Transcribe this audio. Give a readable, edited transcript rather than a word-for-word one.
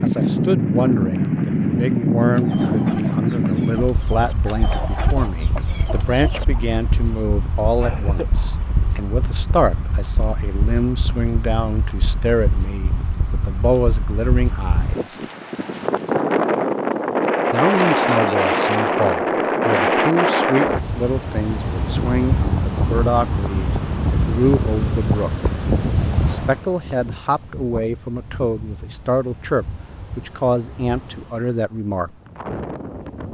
As I stood wondering what the big worm could be under the little flat blanket before me, the branch began to move all at once, and with a start I saw a limb swing down to stare at me with the boa's glittering eyes. Downwind Snowball seemed home, where the two sweet little things would swing on the burdock leaves that grew over the brook. Specklehead hopped away from a toad with a startled chirp, which caused Ant to utter that remark.